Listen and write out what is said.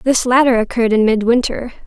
This latter occurred in midwinter,